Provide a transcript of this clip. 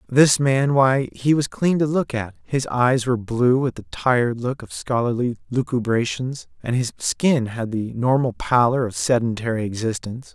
This man, why, he was clean to look at. His eyes were blue with the tired look of scholarly lucubrations, and his skin had the normal pallor of sedentary existence.